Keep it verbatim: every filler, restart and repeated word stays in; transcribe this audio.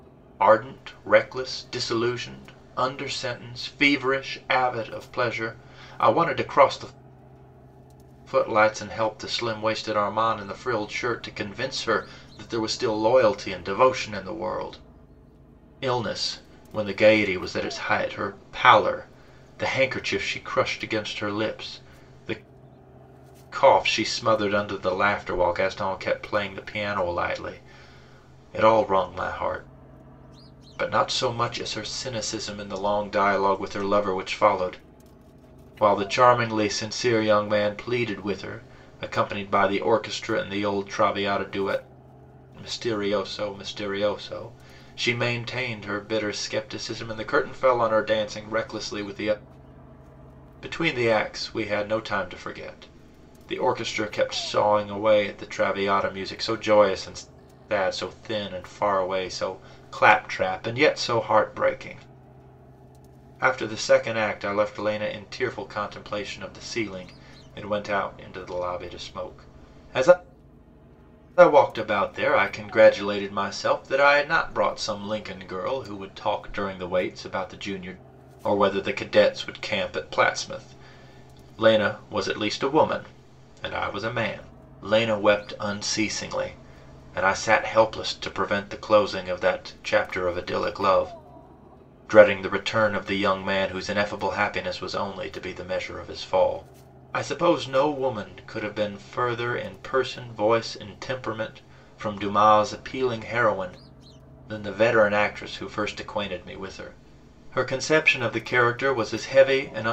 Ardent, reckless, disillusioned, under sentence, feverish, avid of pleasure, I wanted to cross the footlights and help the slim-waisted Armand in the frilled shirt to convince her that there was still loyalty and devotion in the world. Illness, when the gaiety was at its height, her pallor, the handkerchief she crushed against her lips, the cough she smothered under the laughter while Gaston kept playing the piano lightly, it all wrung my heart. But not so much as her cynicism in the long dialogue with her lover which followed. While the charmingly sincere young man pleaded with her, accompanied by the orchestra and the old Traviata duet, Misterioso, Misterioso, she maintained her bitter skepticism, and the curtain fell on her dancing recklessly with the... Between the acts we had no time to forget. The orchestra kept sawing away at the Traviata music, so joyous and sad, so thin and far away, so claptrap, and yet so heartbreaking. After the second act I left Lena in tearful contemplation of the ceiling and went out into the lobby to smoke. As I, I walked about there I congratulated myself that I had not brought some Lincoln girl who would talk during the waits about the junior, or whether the cadets would camp at Plattsmouth. Lena was at least a woman, and I was a man. Lena wept unceasingly, and I sat helpless to prevent the closing of that chapter of idyllic love, dreading the return of the young man whose ineffable happiness was only to be the measure of his fall. I suppose no woman could have been further in person, voice, and temperament from Dumas' appealing heroine than the veteran actress who first acquainted me with her. Her conception of the character was as heavy and